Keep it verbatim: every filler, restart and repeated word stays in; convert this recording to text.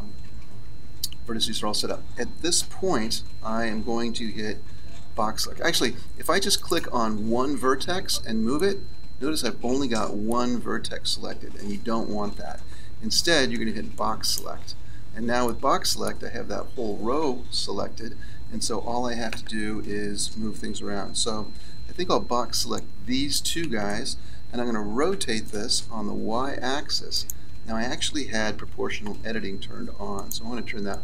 vertices are all set up. At this point, I am going to hit box select. Actually, if I just click on one vertex and move it, notice I've only got one vertex selected, and you don't want that. Instead, you're going to hit box select. And now with box select, I have that whole row selected, and so all I have to do is move things around. So I think I'll box select these two guys, and I'm going to rotate this on the y-axis. Now I actually had proportional editing turned on, so I want to turn that